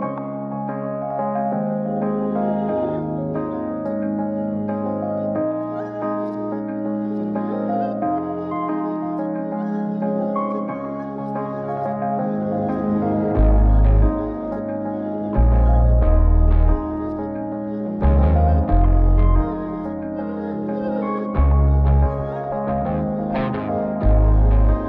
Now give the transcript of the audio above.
(no speech)